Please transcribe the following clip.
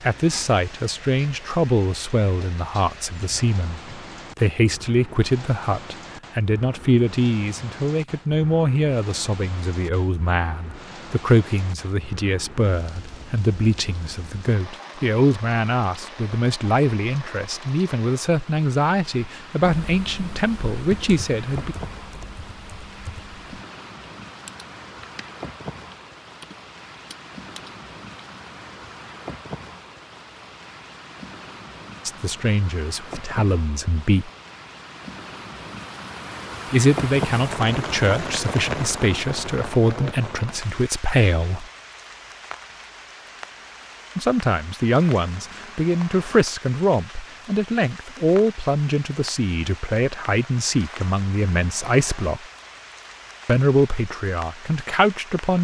At this sight a strange trouble swelled in the hearts of the seamen. They hastily quitted the hut, and did not feel at ease until they could no more hear the sobbings of the old man, the croakings of the hideous bird, and the bleatings of the goat. The old man asked with the most lively interest, and even with a certain anxiety, about an ancient temple, which he said had been... the strangers with talons and beaks. Is it that they cannot find a church sufficiently spacious to afford them entrance into its pale? Sometimes the young ones begin to frisk and romp, and at length all plunge into the sea to play at hide-and-seek among the immense ice blocks. Venerable patriarch, and couched upon